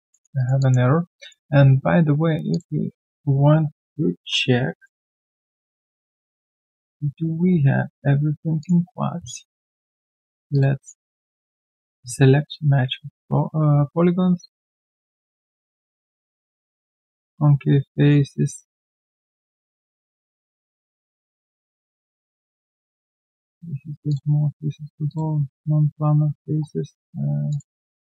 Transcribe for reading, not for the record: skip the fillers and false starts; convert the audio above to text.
I have an error. And by the way, if we want to check, do we have everything in quads? Let's select match polygons, concave faces, this is the small faces, all non-planar faces,